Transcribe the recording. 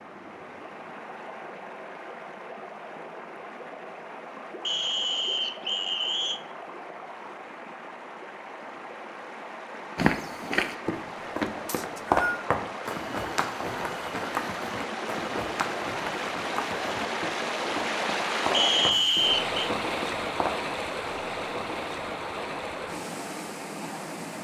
(no speech)